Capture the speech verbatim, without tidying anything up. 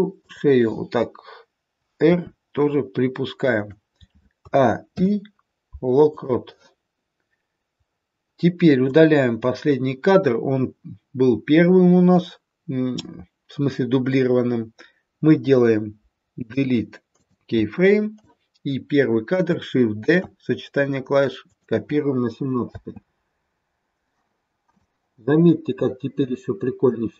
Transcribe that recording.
Fail. Так, R тоже припускаем. А, и локрот. Теперь удаляем последний кадр. Он был первым у нас, в смысле дублированным. Мы делаем delete keyframe. И первый кадр Shift-D, сочетание клавиш, копируем на семнадцать. Заметьте, как теперь еще прикольнее